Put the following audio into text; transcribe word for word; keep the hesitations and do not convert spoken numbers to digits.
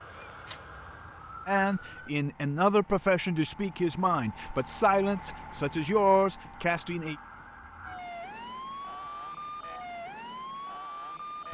And in another profession to speak his mind, but silence, such as yours, casting a